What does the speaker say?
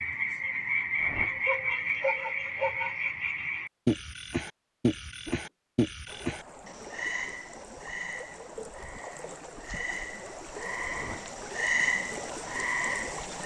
(no speech)